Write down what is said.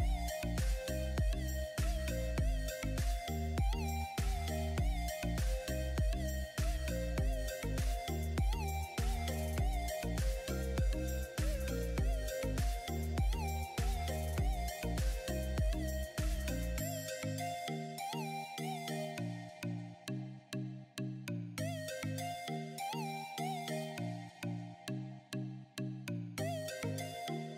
(no speech)